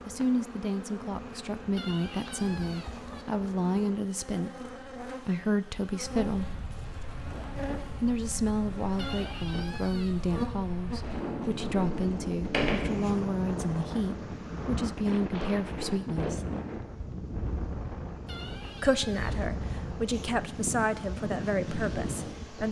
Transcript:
As soon as the dancing clock struck midnight that Sunday, I was lying under the spinet. I heard Toby's fiddle, and there was a smell of wild grapevine growing in damp hollows, which you drop into after long rides in the heat, which is beyond compare for sweetness. Cushion at her, which he kept beside him for that very purpose, and